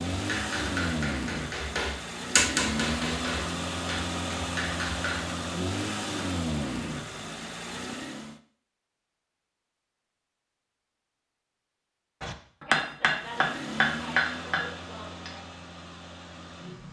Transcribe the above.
(no speech)